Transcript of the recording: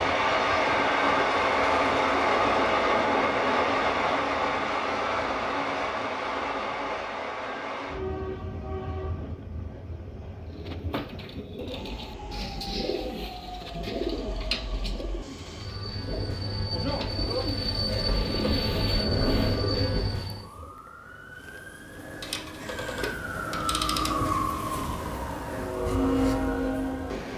(no speech)